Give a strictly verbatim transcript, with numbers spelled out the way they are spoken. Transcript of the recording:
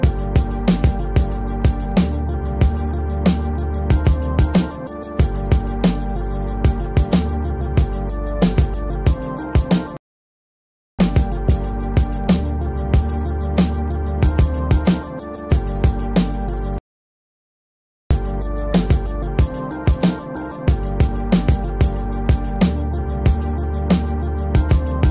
(no speech)